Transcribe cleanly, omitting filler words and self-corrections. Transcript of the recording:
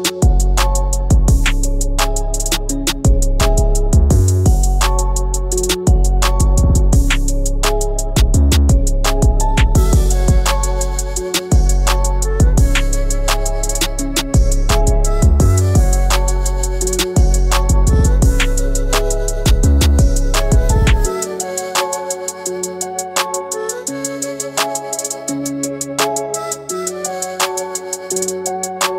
(no speech)